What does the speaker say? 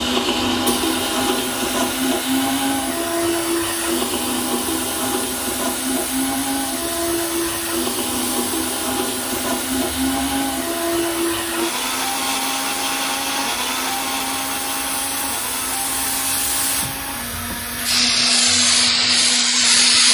(no speech)